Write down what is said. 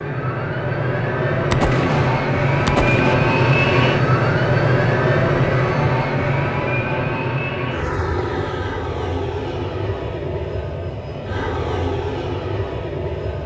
(no speech)